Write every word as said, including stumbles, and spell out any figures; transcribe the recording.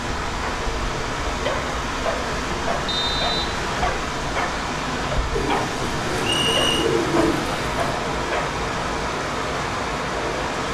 (no speech)